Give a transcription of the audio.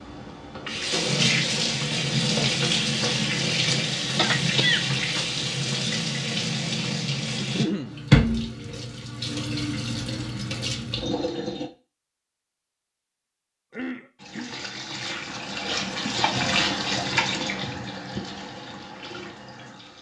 (no speech)